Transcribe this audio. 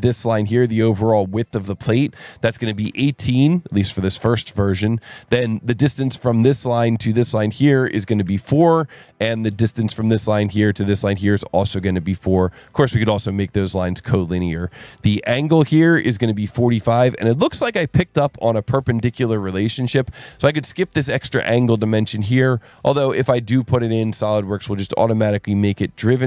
this line here, the overall width of the plate, that's going to be 18, at least for this first version. Then the distance from this line to this line here is going to be 4, and the distance from this line here to this line here is also going to be 4. Of course, we could also make those lines collinear. The angle here is going to be 45, and it looks like I picked up on a perpendicular relationship, so I could skip this extra angle dimension here, although if I do put it in, SolidWorks will just automatically make it driven